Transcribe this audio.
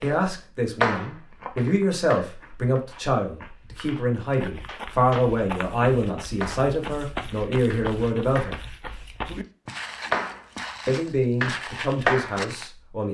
He asked this woman, "Will you yourself bring up the child, to keep her in hiding, far away, where eye will not see a sight of her, nor ear hear a word about her?" Living beings to come to his house,